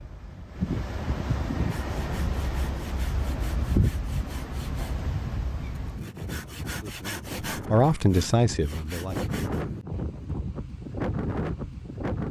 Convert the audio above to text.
are often decisive of the life.